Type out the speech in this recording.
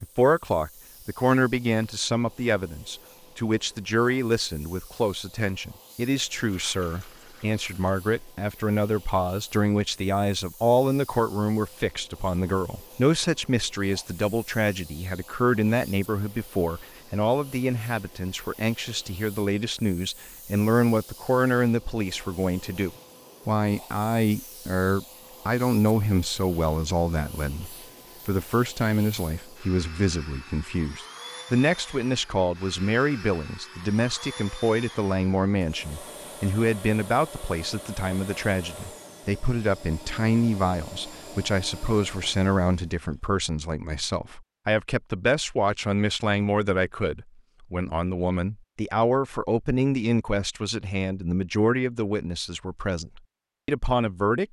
At 4 o'clock, the coroner began to sum up the evidence, to which the jury listened with close attention. "It is true, sir," answered Margaret, after another pause, during which the eyes of all in the courtroom were fixed upon the girl. No such mystery as the double tragedy had occurred in that neighborhood before, and all of the inhabitants were anxious to hear the latest news and learn what the coroner and the police were going to do. "Why, I don't know him so well as all that, Letty." For the first time in his life, he was visibly confused. The next witness called was Mary Billings, the domestic employed at the Langmore mansion, and who had been about the place at the time of the tragedy. "They put it up in tiny vials, which I suppose were sent around to different persons like myself. I have kept the best watch on Miss Langmore that I could," went on the woman. The hour for opening the inquest was at hand, and the majority of the witnesses were present. "Upon a verdict?"